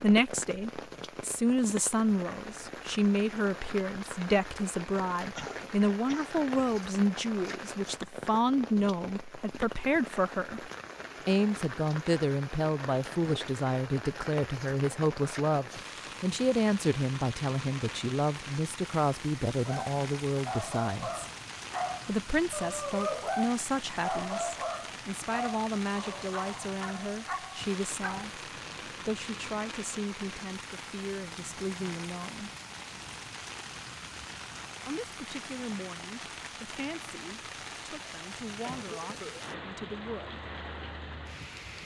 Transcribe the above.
The next day, as soon as the sun rose, she made her appearance, decked as a bride, in the wonderful robes and jewels which the fond gnome had prepared for her. Ames had gone thither impelled by a foolish desire to declare to her his hopeless love, and she had answered him by telling him that she loved Mr. Crosby better than all the world besides. But the princess felt no such happiness. In spite of all the magic delights around her, she was sad, though she tried to seem content for fear of displeasing the gnome. On this particular morning, the fancy took them to wander off into the wood.